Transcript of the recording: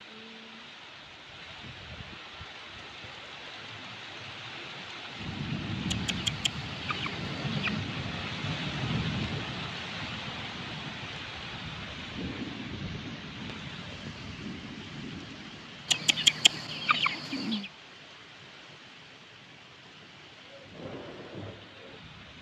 (no speech)